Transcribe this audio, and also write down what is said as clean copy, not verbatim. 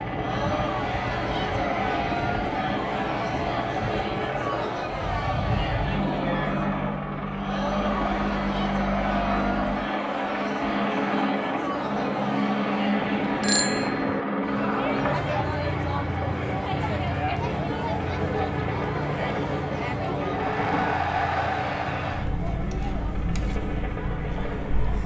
(no speech)